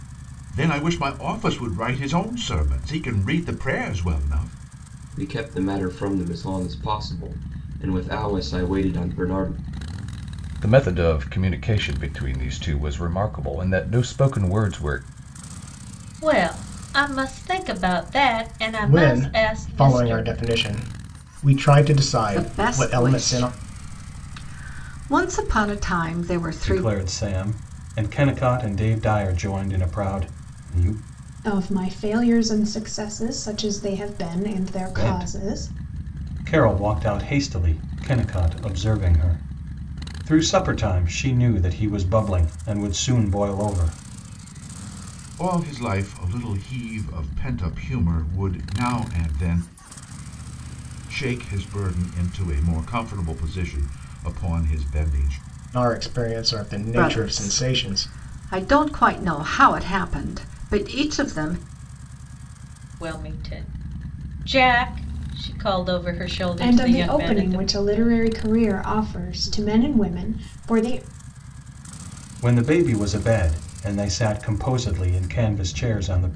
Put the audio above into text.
Then I wish my office would write his own sermons. He can read the prayers well enough. We kept the matter from them as long as possible, and with Alice I waited on Bernardo. The method of communication between these two was remarkable in that no spoken words were... Well, I must think about that, and I must ask following our definition, we tried to decide what elements in... Once upon a time, there were 3... declared Sam, and Kennicott and Dave Dyer joined in a proud... You? Of my failures and successes, such as they have been, and their causes. Carol walked out hastily, Kennicott observing her. Through supper time, she knew that he was bubbling and would soon boil over. All his life, a little heave of pent-up humor would now and then shake his burden into a more comfortable position upon his bending. Our experience of the nature of sensations. I don't quite know how it happened, but each of them... Wilmington. Jack, she called over her shoulder to the young man. And of the opening which a literary career offers to men and women for the... When the baby was abed, and they sat composedly in canvas chairs on the